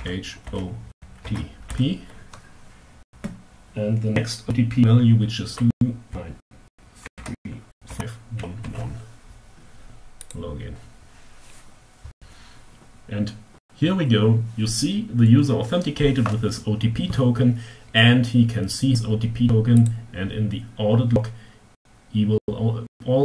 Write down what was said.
HOTP, and the next OTP value, which is 293511. Login. And here we go. You see the user authenticated with his OTP token, and he can see his OTP token, and in the audit log he will